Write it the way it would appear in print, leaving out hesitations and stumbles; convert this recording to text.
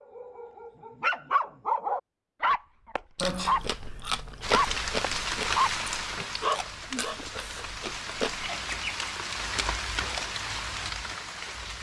(no speech)